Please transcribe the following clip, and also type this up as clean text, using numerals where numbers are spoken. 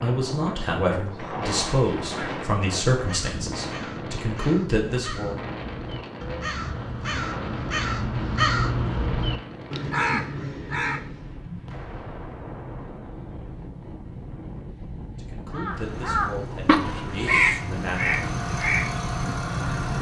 I was not, however, disposed, from these circumstances, to conclude that this war... had been created from the matter.